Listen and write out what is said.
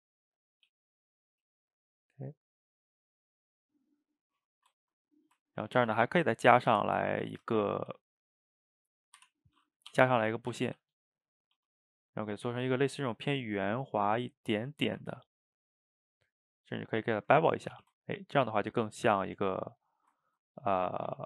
然后这儿呢还可以再加上来一个布线，然后给它做成一个类似这种偏圆滑一点点的，甚至可以给它 bevel 一下，这样的话就更像一个